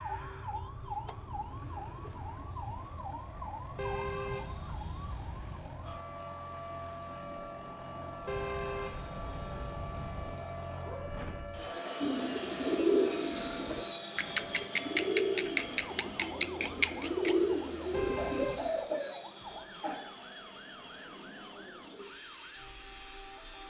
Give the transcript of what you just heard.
(no speech)